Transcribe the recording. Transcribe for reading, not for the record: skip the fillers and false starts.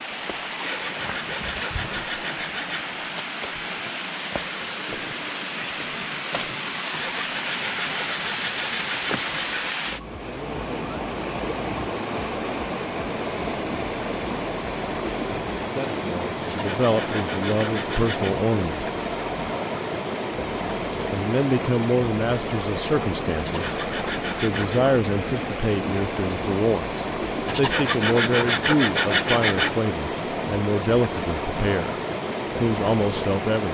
Develop his love of personal ornament, and men become more the masters of circumstances. Their desires anticipate mere physical wants. They seek a more varied food of finer flavor and more delicately prepared. It seems almost self-evident.